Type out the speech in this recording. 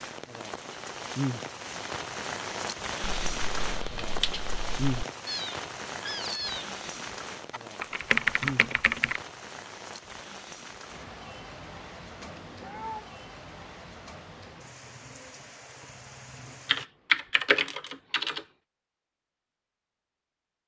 (no speech)